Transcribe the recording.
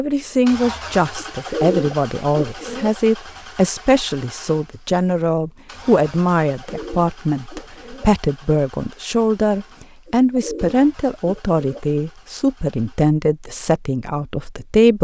Everything was just as everybody always has it, especially so the general, who admired the apartment, patted Berg on the shoulder, and with parental authority superintended the setting out of the table